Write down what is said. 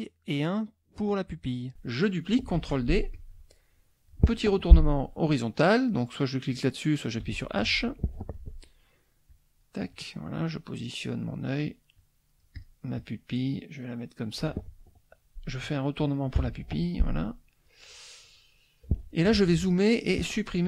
et un pour la pupille. Je duplique, CTRL-D, petit retournement horizontal, donc soit je clique là-dessus, soit j'appuie sur H. Tac, voilà, je positionne mon œil, ma pupille, je vais la mettre comme ça. Je fais un retournement pour la pupille, voilà. Et là je vais zoomer et supprimer